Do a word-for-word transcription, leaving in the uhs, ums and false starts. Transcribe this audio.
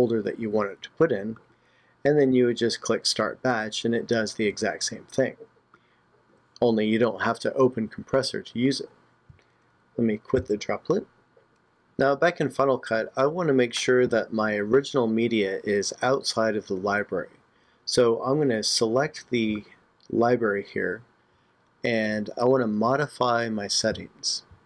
folder that you want it to put in, and then you would just click Start Batch and it does the exact same thing. Only you don't have to open Compressor to use it. Let me quit the droplet. Now back in Final Cut, I want to make sure that my original media is outside of the library. So I'm going to select the library here, and I want to modify my settings.